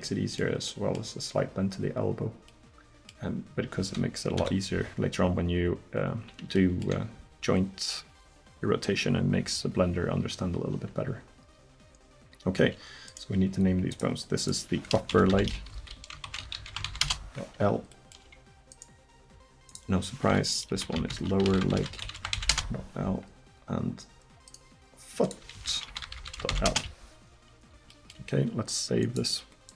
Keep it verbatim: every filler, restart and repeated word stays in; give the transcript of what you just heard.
makes it easier, as well as a slight bend to the elbow. Um, but because it makes it a lot easier later on when you uh, do uh, joint rotation, and makes the blender understand a little bit better. Okay, so we need to name these bones. This is the upper leg, L. No surprise, this one is lower leg, L, and foot, L. Okay, let's save this